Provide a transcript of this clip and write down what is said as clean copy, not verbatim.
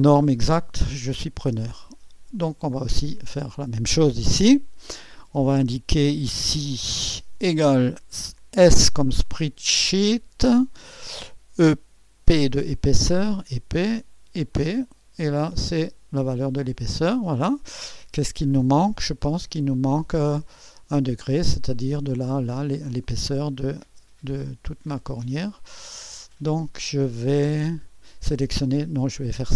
norme exacte, je suis preneur. Donc on va aussi faire la même chose ici. On va indiquer ici égal S comme spreadsheet, EP de épaisseur, EP, et là c'est la valeur de l'épaisseur, voilà. Qu'est-ce qu'il nous manque? Je pense qu'il nous manque 1 degré, c'est-à-dire de là l'épaisseur de toute ma cornière. Donc je vais sélectionner, non je vais faire